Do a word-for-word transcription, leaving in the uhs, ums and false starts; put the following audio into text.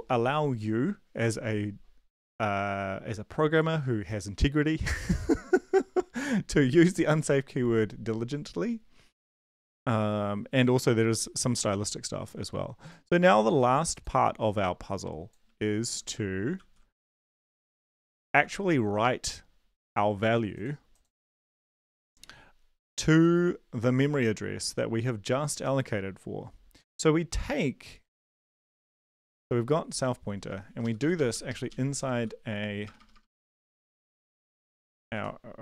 allow you as a uh, as a programmer who has integrity to use the unsafe keyword diligently. Um, and also there is some stylistic stuff as well. So now the last part of our puzzle is to actually write our value to the memory address that we have just allocated for. So we take, so we've got self pointer, and we do this actually inside a our